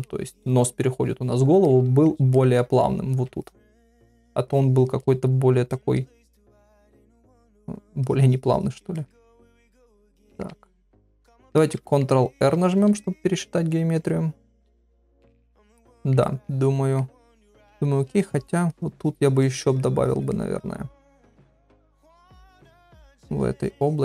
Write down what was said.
То есть нос переходит у нас в голову, был более плавным вот тут. А то он был какой-то более такой, более неплавный, что ли. Так. Давайте Ctrl-R нажмем, чтобы пересчитать геометрию. Да, думаю, окей, хотя вот тут я бы еще добавил бы, наверное, в этой области.